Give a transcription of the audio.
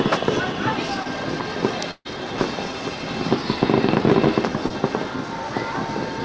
(no speech)